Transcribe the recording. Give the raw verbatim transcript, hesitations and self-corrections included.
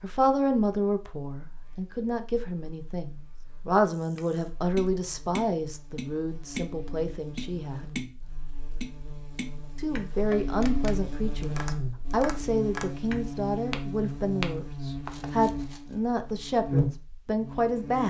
Her father and mother were poor, and could not give her many things. Rosamond would have utterly despised the rude, simple playthings she had. Two very unpleasant creatures. I would say that the king's daughter would have been worse, had not the shepherds been quite as bad.